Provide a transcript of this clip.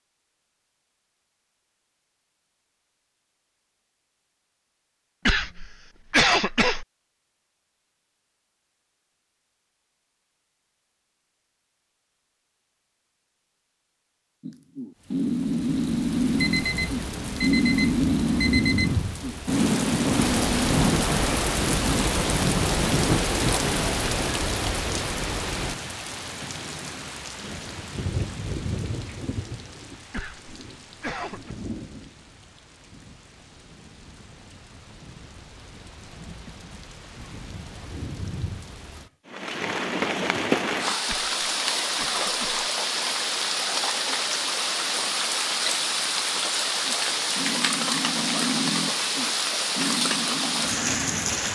(no speech)